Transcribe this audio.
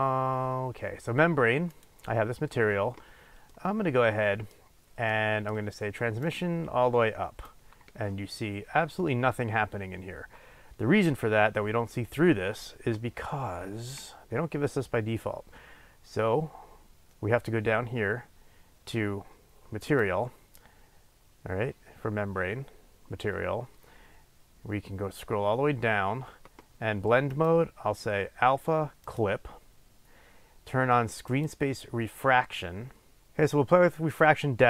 Okay, so membrane, I have this material. I'm going to go ahead and I'm going to say transmission all the way up. And you see absolutely nothing happening in here. The reason for that we don't see through this, is because they don't give us this by default. So we have to go down here to material, all right, for membrane, material. We can go scroll all the way down, and blend mode, I'll say alpha clip. Turn on screen space refraction. Okay, so we'll play with refraction depth.